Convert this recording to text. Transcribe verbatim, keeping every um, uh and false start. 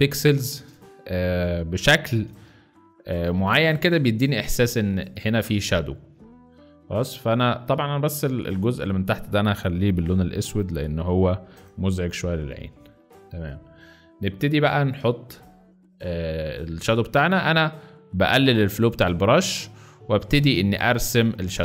بيكسلز آه بشكل آه معين كده بيديني احساس ان هنا في شادو خلاص. فانا طبعا انا بس الجزء اللي من تحت ده انا هخليه باللون الاسود لان هو مزعج شويه للعين. تمام، نبتدي بقى نحط آه الشادو بتاعنا. انا بقلل الفلو بتاع البراش وابتدي اني ارسم الشادو.